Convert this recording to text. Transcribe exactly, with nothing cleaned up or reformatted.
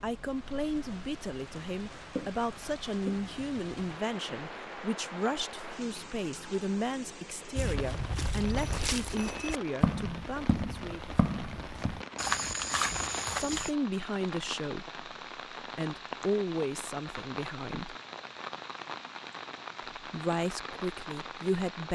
I complained bitterly to him about such an inhuman invention which rushed through space with a man's exterior and left his interior to bump its way. Something behind the show, and always something behind. Rise quickly, you had